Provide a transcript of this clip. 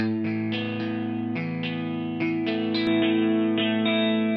(no speech)